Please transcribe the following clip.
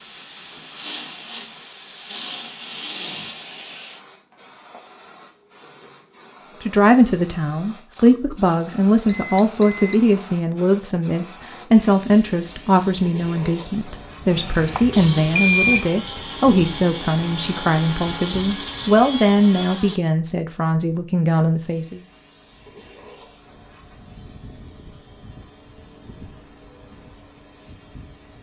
To drive into the town, sleep with bugs, and listen to all sorts of idiocy and loathsome myths and self-interest offers me no inducement. There's Percy and Van and little Dick. Oh, he's so cunning, she cried impulsively. Well then, now begin, said Phronsie, looking down on the faces.